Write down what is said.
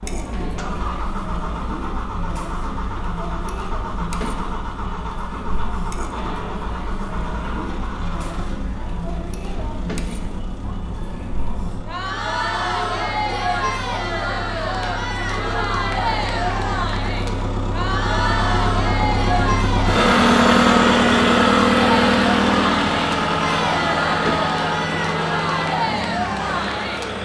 (no speech)